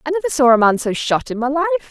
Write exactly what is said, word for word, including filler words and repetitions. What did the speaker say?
I never saw a man so shot in my life.